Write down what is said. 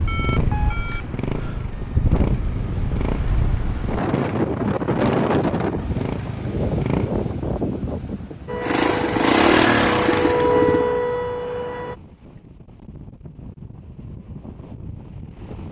(no speech)